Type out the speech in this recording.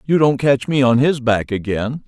You don't catch me on his back again.